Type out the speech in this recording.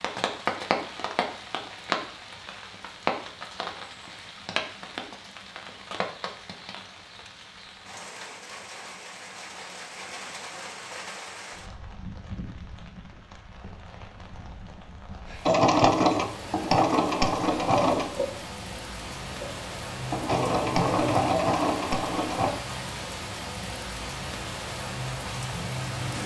(no speech)